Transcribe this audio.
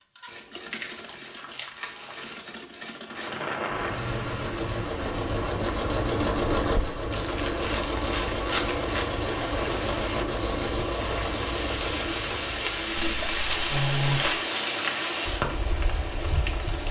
(no speech)